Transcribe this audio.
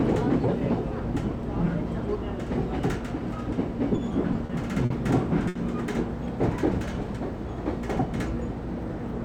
(no speech)